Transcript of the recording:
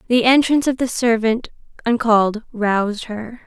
The entrance of the servant, uncalled, roused her.